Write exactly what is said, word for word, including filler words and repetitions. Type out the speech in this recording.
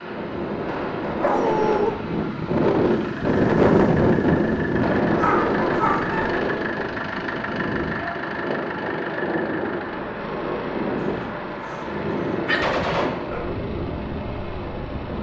(no speech)